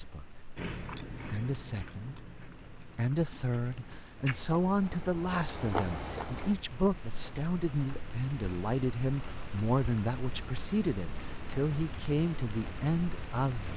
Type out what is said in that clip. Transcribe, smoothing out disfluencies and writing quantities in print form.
book, and a second, and a third, and so on to the last of them, and each book astounded and delighted him more than that which preceded it, till he came to the end of